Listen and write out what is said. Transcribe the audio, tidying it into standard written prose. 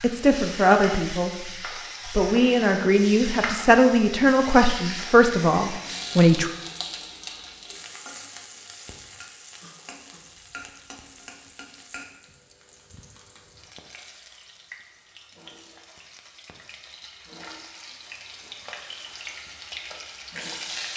It's different for other people. But we in our green youth have to settle the eternal questions first of all. When he